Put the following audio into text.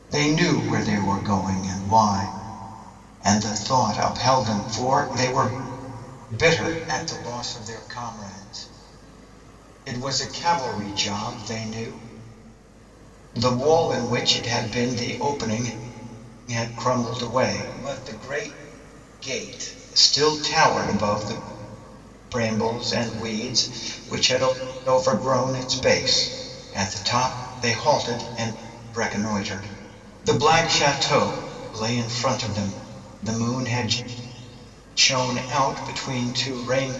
They knew where they were going and why, and the thought upheld them, for they were bitter at the loss of their comrades. It was a cavalry job, they knew. The wall in which it had been the opening had crumbled away, but the great gate still towered above the brambles and weeds which had overgrown its base. At the top they halted and reconnoitered. The black chateau lay in front of them. The moon had shone out between two rain